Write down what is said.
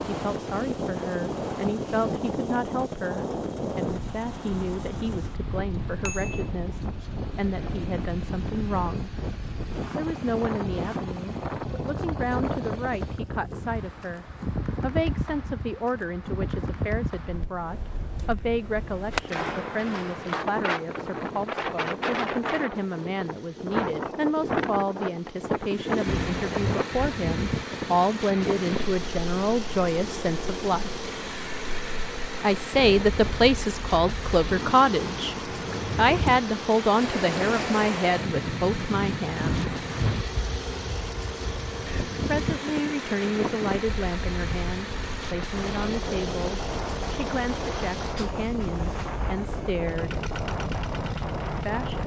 He felt sorry for her, and he felt he could not help her, and with that he knew that he was to blame for her wretchedness, and that he had done something wrong. There was no one in the avenue, but looking round to the right he caught sight of her. A vague sense of the order into which his affairs had been brought, a vague recollection of the friendliness and flattery of Sir Palsbo, who had considered him a man that was needed, and most of all the anticipation of the interview before him, all blended into a general joyous sense of life. "I say that the place is called Clover Cottage. I had to hold on to the hair of my head with both my hands." Presently, returning with the lighted lamp in her hand, placing it on the table, she glanced at Jack's companion, and stared. Fashion!